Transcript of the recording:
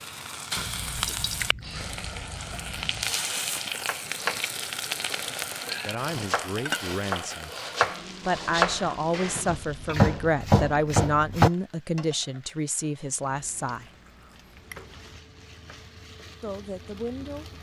That I'm his great grandson. But I shall always suffer from regret that I was not in a condition to receive his last sigh. So that the window